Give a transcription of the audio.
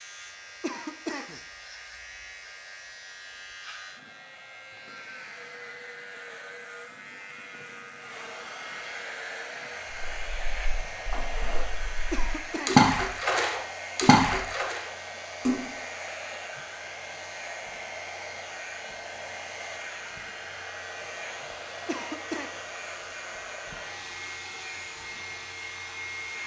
(no speech)